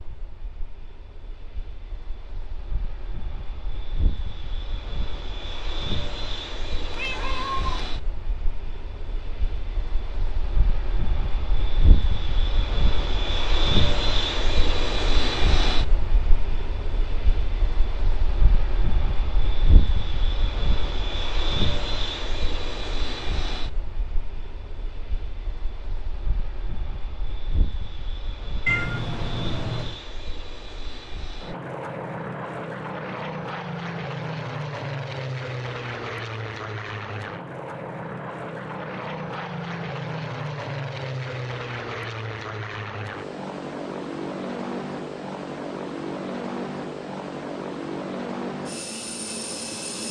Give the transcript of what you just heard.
(no speech)